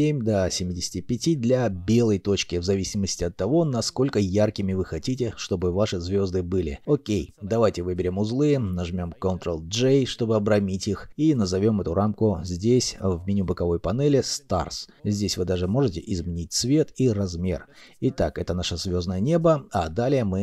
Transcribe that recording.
до 75 для белой точки, в зависимости от того, насколько яркими вы хотите, чтобы ваши звезды были. Окей, давайте выберем узлы, нажмем Ctrl-J, чтобы обрамить их, и назовем эту рамку здесь в меню боковой панели Stars. Здесь вы даже можете изменить цвет и размер. Итак, это наше звездное небо, а далее мы